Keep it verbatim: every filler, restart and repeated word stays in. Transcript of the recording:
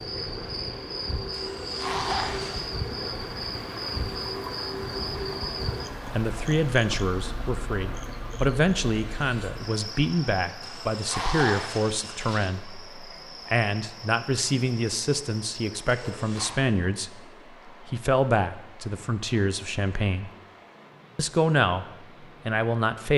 And the three adventurers were free. But eventually Khanda was beaten back by the superior force of Turenne, and, not receiving the assistance he expected from the Spaniards, he fell back to the frontiers of Champagne. Let us go now, and I will not fail